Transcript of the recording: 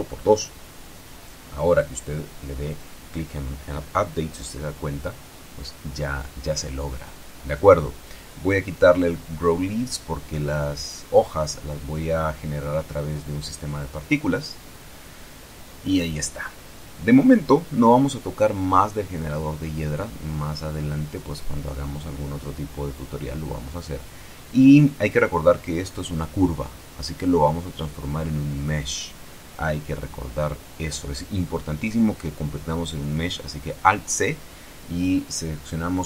por 2. Ahora que usted le dé clic en Update, si usted se da cuenta, pues ya se logra. ¿De acuerdo? Voy a quitarle el Grow Leaves porque las hojas las voy a generar a través de un sistema de partículas. Y ahí está. De momento no vamos a tocar más del generador de hiedra. Más adelante, pues cuando hagamos algún otro tipo de tutorial lo vamos a hacer. Y hay que recordar que esto es una curva, así que lo vamos a transformar en un mesh. Hay que recordar eso, es importantísimo que completemos en un mesh, así que Alt-C y seleccionamos